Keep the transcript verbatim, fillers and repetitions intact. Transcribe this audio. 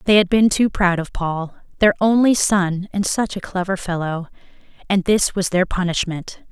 They had been too proud of Paul, their only son and such a clever fellow, and this was their punishment.